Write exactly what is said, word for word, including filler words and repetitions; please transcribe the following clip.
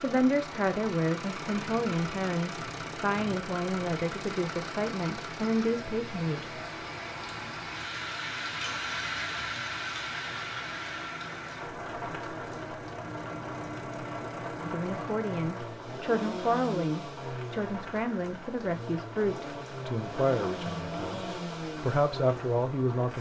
The vendors try their wares and control in turn, buying and pulling leather to produce excitement and induce patronage. The accordion, children quarreling, children scrambling for the refuse fruit. To inquire, returned the king. Perhaps after all he was not the